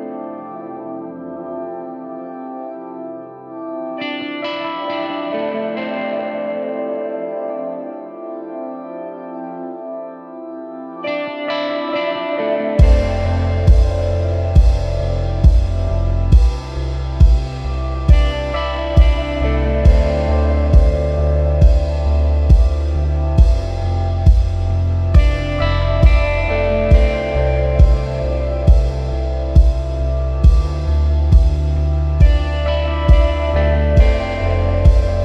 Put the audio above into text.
(no speech)